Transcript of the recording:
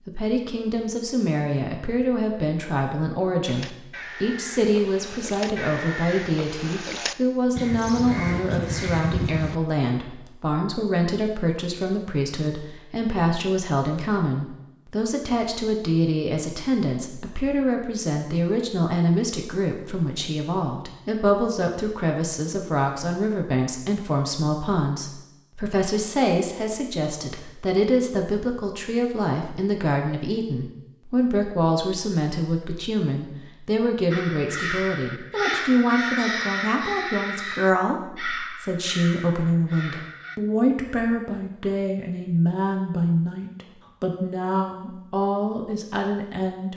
The petty kingdoms of Sumeria appear to have been tribal in origin. Each city was presided over by a deity who was the nominal owner of the surrounding arable land. Farms were rented or purchased from the priesthood, and pasture was held in common. Those attached to a deity as attendants appear to represent the original animistic group from which he evolved. It bubbles up through crevices of rocks on river banks and forms small ponds. Professor Sayce has suggested that it is the biblical tree of life in the Garden of Eden. When brick walls were cemented with bitumen, they were given great stability. "What do you want for that crab apple of yours, girl?" said she, opening the window. "A white bear by day and a man by night. But now all is at an end.